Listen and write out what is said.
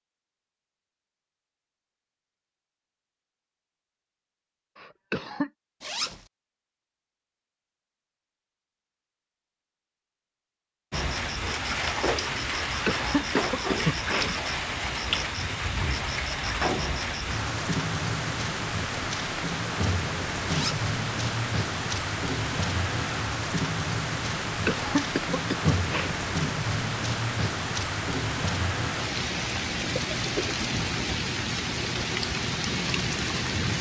(no speech)